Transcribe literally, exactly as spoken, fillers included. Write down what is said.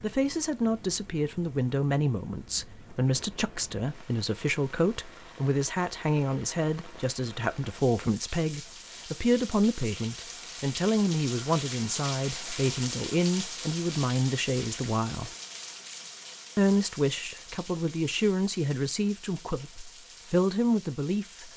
The faces had not disappeared from the window many moments, when Mister Chuckster, in his official coat, and with his hat hanging on his head, just as it happened to fall from its peg, appeared upon the pavement, and telling him he was wanted inside, bade him go in, and he would mind the chaise the while. Earnest wish, coupled with the assurance he had received from Quilp, filled him with the belief